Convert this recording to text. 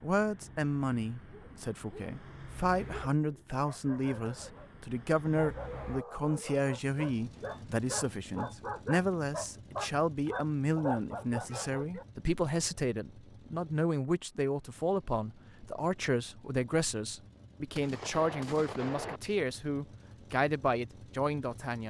"Words and money," said Fouquet. 500,000 livres to the governor of the Conciergerie, that is sufficient. Nevertheless, it shall be 1,000,000 if necessary." The people hesitated, not knowing which they ought to fall upon, the archers or the aggressors. Became the charging word for the musketeers who, guided by it, joined D'Artagnan.